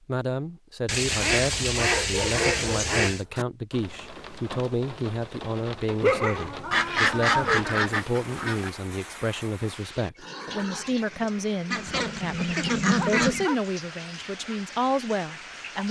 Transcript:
Madame, said he, I bear to your majesty a letter from my friend, the Count de Guiche, who told me he had the honour of being your servant. This letter contains important news and the expression of his respect. When the steamer comes in, said the captain, there's a signal we've arranged, which means all's well.